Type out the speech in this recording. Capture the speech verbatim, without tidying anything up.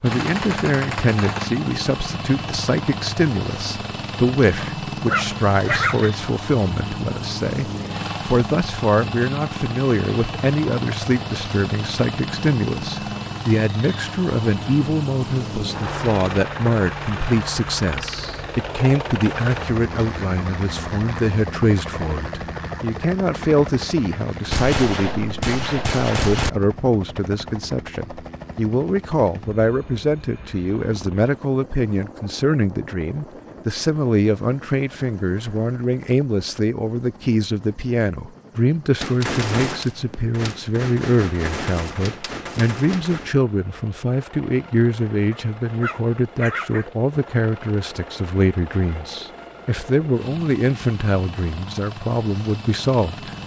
For the interfering tendency, we substitute the psychic stimulus, the wish, which strives for its fulfillment, let us say, for thus far we are not familiar with any other sleep-disturbing psychic stimulus. The admixture of an evil motive was the flaw that marred complete success. It came to the accurate outline of its form they had traced for it. You cannot fail to see how decidedly these dreams of childhood are opposed to this conception. You will recall that I represented to you as the medical opinion concerning the dream the simile of untrained fingers wandering aimlessly over the keys of the piano. Dream distortion makes its appearance very early in childhood, and dreams of children from five to eight years of age have been recorded that showed all the characteristics of later dreams. If there were only infantile dreams, our problem would be solved.